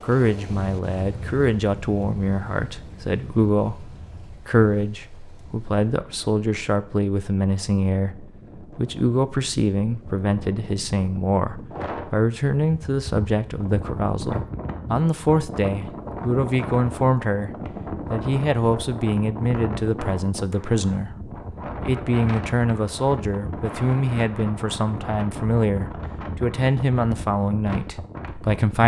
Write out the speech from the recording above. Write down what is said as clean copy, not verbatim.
"Courage, my lad, courage ought to warm your heart," said Ugo. "Courage," replied the soldier sharply with a menacing air, which Ugo, perceiving, prevented his saying more, by returning to the subject of the carousal. On the 4th day, Ludovico informed her that he had hopes of being admitted to the presence of the prisoner, it being the turn of a soldier, with whom he had been for some time familiar, to attend him on the following night. By confining